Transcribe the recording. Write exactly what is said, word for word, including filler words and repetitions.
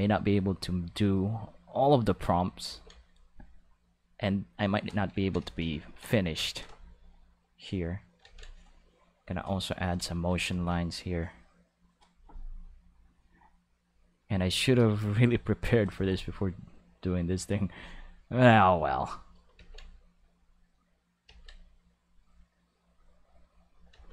may not be able to do all of the prompts, and I might not be able to be finished here. Gonna also add some motion lines here. And I should have really prepared for this before doing this thing. Oh well.